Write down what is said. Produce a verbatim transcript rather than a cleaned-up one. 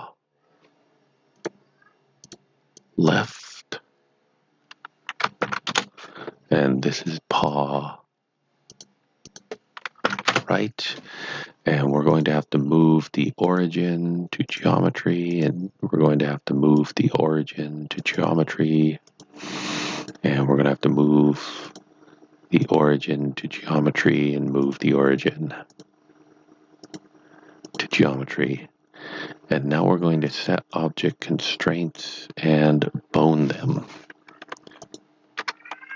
left, and this is paw right, and we're going to have to move the origin to geometry, and we're going to have to move the origin to geometry, and we're going to have to move the origin to geometry and move the origin to geometry. And now we're going to set object constraints and bone them.